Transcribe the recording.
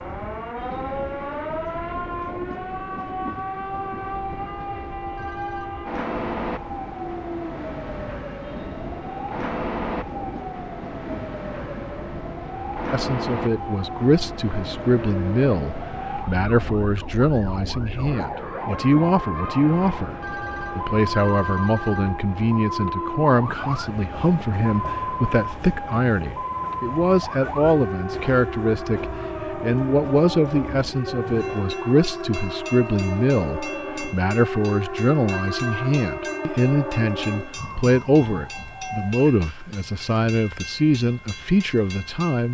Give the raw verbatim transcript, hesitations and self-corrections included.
The essence of it was grist to his scribbling mill, matter for his journalizing hand. What do you offer? What do you offer? The place, however, muffled in convenience and decorum, constantly hummed for him with that thick irony. It was, at all events, characteristic, and what was of the essence of it was grist to his scribbling mill, matter for his journalizing hand. Inattention played over it. The motive, as a sign of the season, a feature of the time,